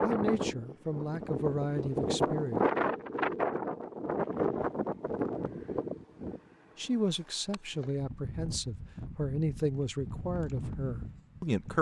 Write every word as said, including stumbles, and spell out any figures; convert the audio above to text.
Human nature from lack of variety of experience. She was exceptionally apprehensive where anything was required of her.